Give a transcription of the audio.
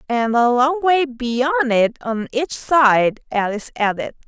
and a long way beyond it on each side, Alice added.